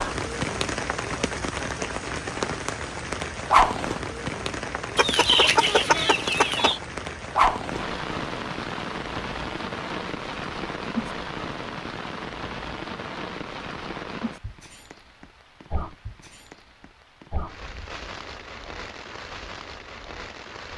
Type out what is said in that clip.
(no speech)